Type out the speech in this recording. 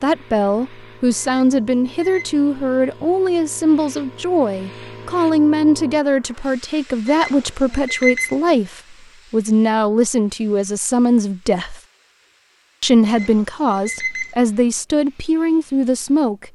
That bell, whose sounds had been hitherto heard only as symbols of joy, calling men together to partake of that which perpetuates life, was now listened to as a summons of death. Had been caused, as they stood peering through the smoke,